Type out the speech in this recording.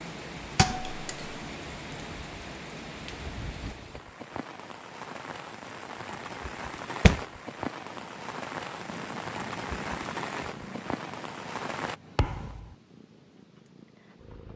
(no speech)